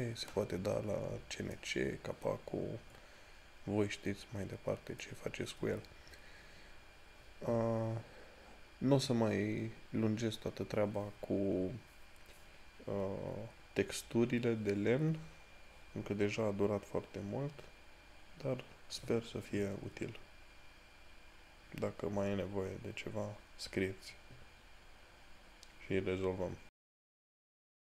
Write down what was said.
se poate da la CNC, capacul, voi știți mai departe ce faceți cu el. Nu o să mai lungesc toată treaba cu texturile de lemn, încă deja a durat foarte mult, dar sper să fie util. Dacă mai e nevoie de ceva, scrieți și rezolvăm.